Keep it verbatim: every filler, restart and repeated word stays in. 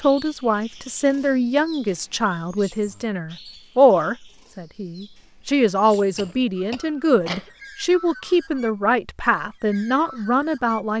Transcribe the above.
told his wife to send their youngest child with his dinner. "For," said he, "she is always obedient and good. She will keep in the right path and not run about like